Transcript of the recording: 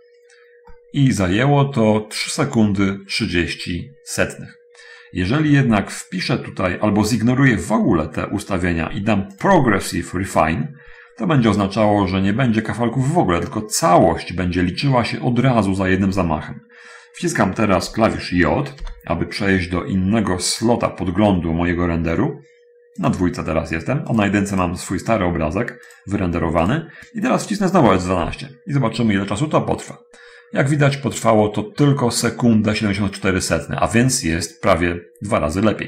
I zajęło to 3 sekundy 30 setnych. Jeżeli jednak wpiszę tutaj albo zignoruję w ogóle te ustawienia i dam Progressive Refine, to będzie oznaczało, że nie będzie kafelków w ogóle, tylko całość będzie liczyła się od razu za jednym zamachem. Wciskam teraz klawisz J, aby przejść do innego slota podglądu mojego renderu. Na 2 teraz jestem, a na 1 mam swój stary obrazek wyrenderowany. I teraz wcisnę znowu F12 i zobaczymy, ile czasu to potrwa. Jak widać, potrwało to tylko sekundę 74 setne, a więc jest prawie 2 razy lepiej.